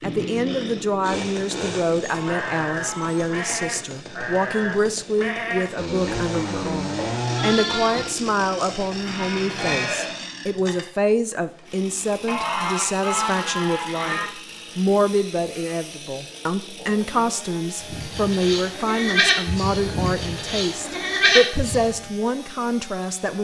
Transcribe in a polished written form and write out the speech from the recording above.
At the end of the drive nearest the road, I met Alice, my youngest sister, walking briskly with a book under her arm, and a quiet smile upon her homely face. It was a phase of incipient dissatisfaction with life, morbid but inevitable, and costumes from the refinements of modern art and taste that possessed one contrast that was